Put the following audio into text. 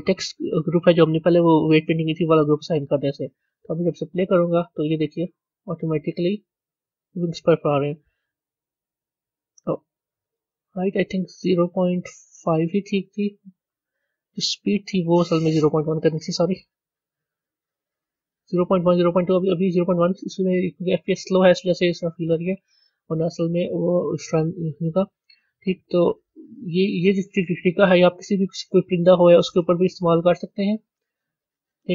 Text group है जो हमने पहले वो वेट पेंटिंग की थी वाला ग्रुप साइन करने से। तो अभी जब से प्ले करूँगा तो ये देखिए ऑटोमेटिकली विंग्स पर आ रहे हैं। तो हाइट आई थिंक 0.5 ही ठीक थी, जो स्पीड थी वो असल में 0.1 करनी थी, सॉरी 0.1 0.2 अभी 0.1 इसमें FPS स्लो है इस वजह से इस तरह फील हो रही है, और असल में वो इस तरह का ठीक। तो ये जिस तरीका है आप किसी भी कोई परिंदा हो या उसके ऊपर भी इस्तेमाल कर सकते हैं।